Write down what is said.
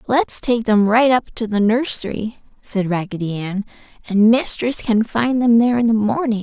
"Let's take them right up to the nursery," said Raggedy Ann, "and Mistress can find them there in the morning."